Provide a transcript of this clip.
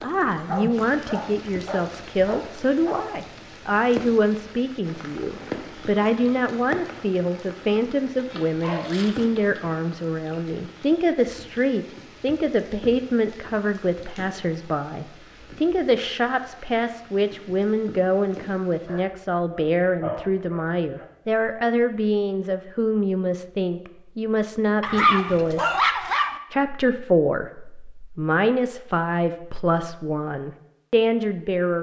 You want to get yourselves killed? So do I who am speaking to you. But I do not want to feel the phantoms of women wreathing their arms around me. Think of the street. Think of the pavement covered with passers-by. Think of the shops past which women go and come with necks all bare and through the mire. There are other beings of whom you must think. You must not be egoist. Chapter 4. -5 + 1. Standard Bearer